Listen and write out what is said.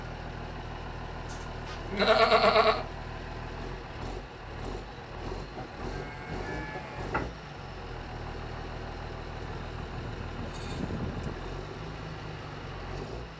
(no speech)